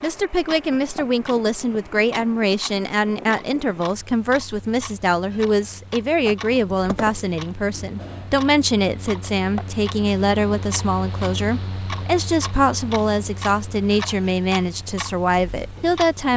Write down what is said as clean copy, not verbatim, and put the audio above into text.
Mr. Pickwick and Mr. Winkle listened with great admiration, and at intervals conversed with Mrs. Dowler, who was a very agreeable and fascinating person. "Don't mention it," said Sam, taking a letter with a small enclosure. "It's just possible as exhausted nature may manage to surwive it. Till that time